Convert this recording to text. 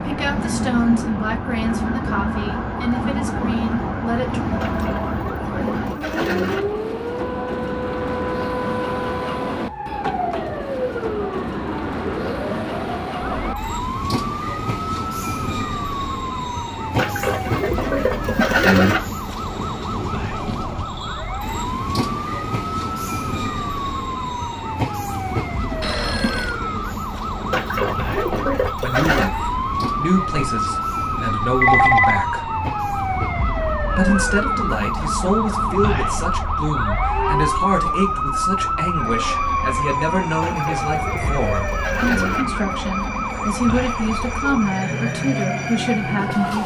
Pick out the stones and black grains from the coffee, and if it is green, let it dry. New places, and no looking back. But instead of delight, his soul was filled with such gloom, and his heart ached with such anguish as he had never known in his life before. Easy construction, as he would have used a comrade or tutor who should have happened to be